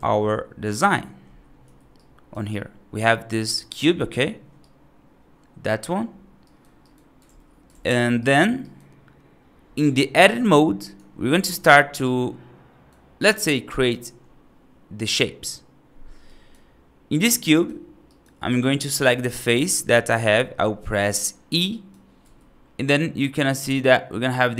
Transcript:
our design on here. We have this cube, okay, that one, and then in the edit mode we're going to start to, let's say, create the shapes. In this cube I'm going to select the face that I have. I'll press E, and then you can see that we're gonna have